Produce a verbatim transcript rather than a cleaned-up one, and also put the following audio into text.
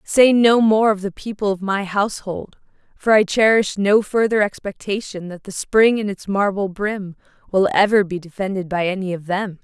Say no more of the people of my household, for I cherish no further expectation that the spring and its marble brim will ever be defended by any of them.